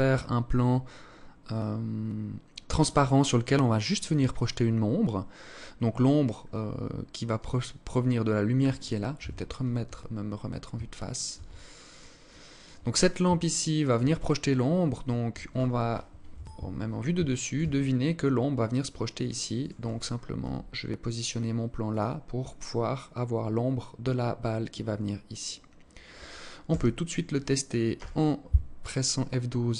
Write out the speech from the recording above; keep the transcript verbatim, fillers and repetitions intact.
faire un plan euh, transparent sur lequel on va juste venir projeter une ombre. Donc l'ombre euh, qui va pro provenir de la lumière qui est là. Je vais peut-être me remettre en vue de face. Donc cette lampe ici va venir projeter l'ombre. Donc on va, même en vue de dessus, deviner que l'ombre va venir se projeter ici. Donc simplement, je vais positionner mon plan là pour pouvoir avoir l'ombre de la balle qui va venir ici. On peut tout de suite le tester en pressant F douze